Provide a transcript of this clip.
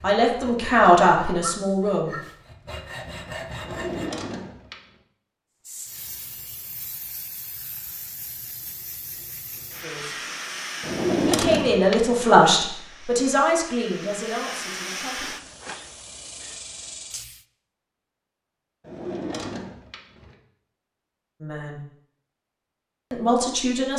I left them cowed up in a small room. He came in a little flushed, but his eyes gleamed as in answer to the trumpet. Man. Multitudinous